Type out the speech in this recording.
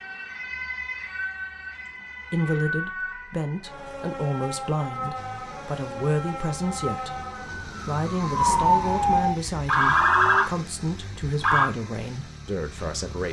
Invalided, bent, and almost blind, but of worthy presence yet, riding with a stalwart man beside him, constant to his bridle rein. Dirt for our separation.